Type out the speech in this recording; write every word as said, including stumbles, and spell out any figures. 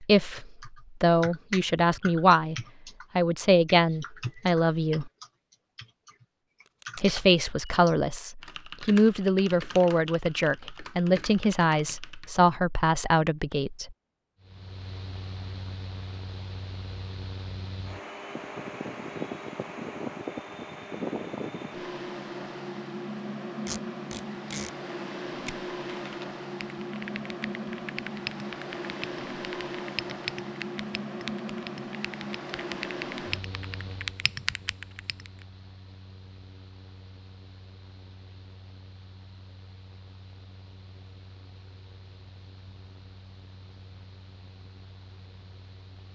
If, though, you should ask me why, I would say again, I love you. His face was colorless. He moved the lever forward with a jerk, and lifting his eyes, saw her pass out of the gate.